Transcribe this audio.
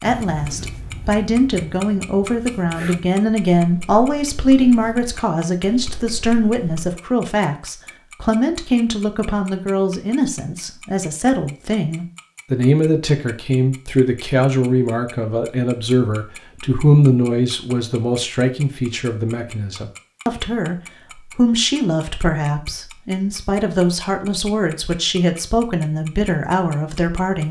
At last, by dint of going over the ground again and again, always pleading Margaret's cause against the stern witness of cruel facts, Clement came to look upon the girl's innocence as a settled thing. The name of the ticker came through the casual remark of an observer to whom the noise was the most striking feature of the mechanism. Loved her, whom she loved perhaps, in spite of those heartless words which she had spoken in the bitter hour of their parting.